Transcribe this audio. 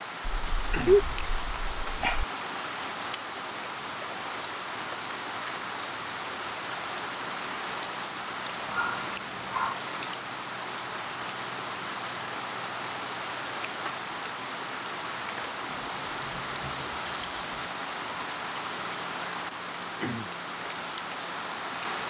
(no speech)